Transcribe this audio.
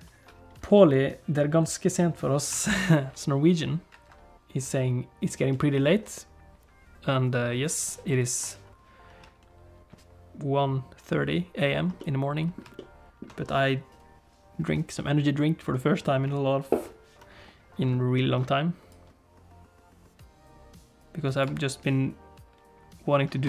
Paulie, det er ganske sent for oss. So Norwegian is saying it's getting pretty late. And yes, it is 1:30 a.m. in the morning. But I drink some energy drink for the first time in a really long time. Because I've just been wanting to do